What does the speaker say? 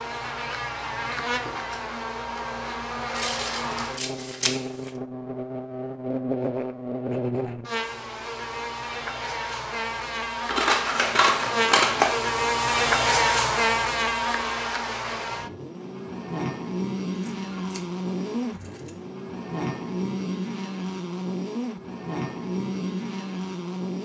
(no speech)